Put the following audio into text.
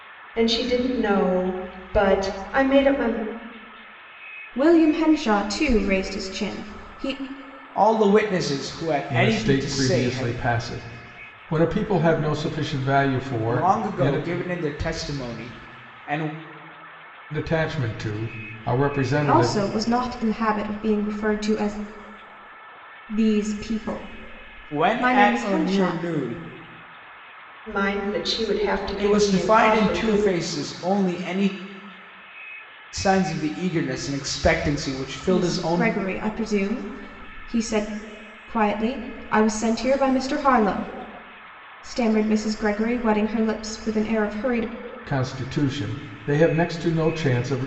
and she didn't know, but I made up my... William Henshaw, too, raised his chin. All the witnesses who had anything to say previously passive. When a people have no sufficient value for... long ago given in their testimony, and... attachment to, a representative... also was not in the habit of being referred to as... these people. When my name is Henshaw. Mind that she would have to... It was defined in two faces, only any signs of the eagerness and expectancy which filled his own... Gregory, I presume, he said quietly. I was sent here by Mr. Harlow, stammered Mrs. Gregory, wetting her lips with an air of hurried... Constitution. They have next to no chance of...